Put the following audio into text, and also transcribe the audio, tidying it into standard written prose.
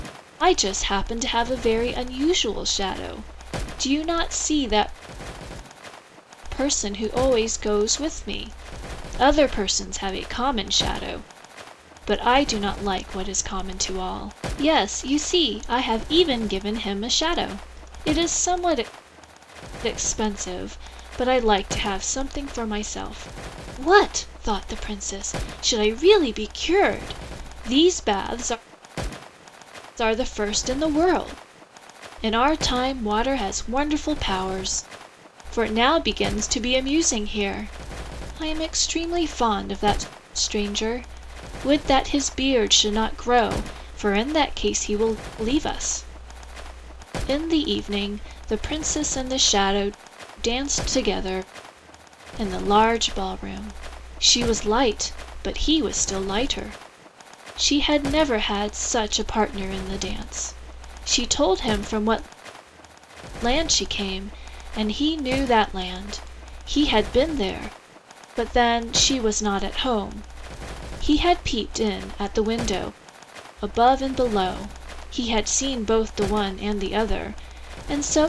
I just happen to have a very unusual shadow. Do you not see that person who always goes with me? Other persons have a common shadow, but I do not like what is common to all. Yes, you see, I have even given him a shadow. It is somewhat expensive, but I like to have something for myself." "What?" thought the princess. "Should I really be cured? These baths are the first in the world. In our time, water has wonderful powers, for it now begins to be amusing here. I am extremely fond of that stranger. Would that his beard should not grow, for in that case he will leave us." In the evening, the princess and the shadow danced together in the large ballroom. She was light, but he was still lighter. She had never had such a partner in the dance. She told him from what land she came, and he knew that land. He had been there, but then she was not at home. He had peeped in at the window, above and below. He had seen both the one and the other, and so